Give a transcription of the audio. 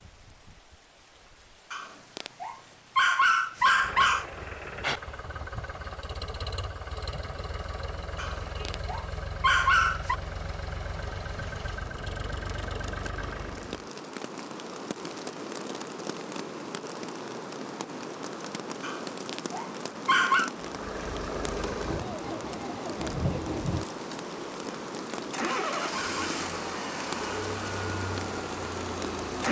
(no speech)